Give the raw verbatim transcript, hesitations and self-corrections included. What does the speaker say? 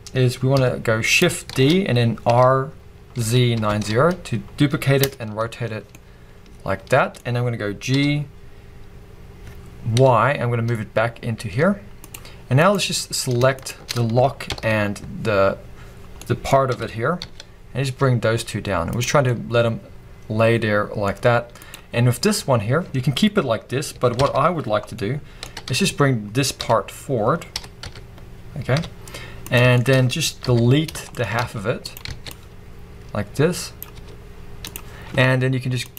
is we want to go Shift D and then R Z ninety to duplicate it and rotate it like that. And I'm going to go G, Y, I'm going to move it back into here. And now let's just select the lock and the, the part of it here, and just bring those two down. And we're just trying to let them lay there like that. And with this one here, you can keep it like this, but what I would like to do is just bring this part forward, okay? And then just delete the half of it, like this. And then you can just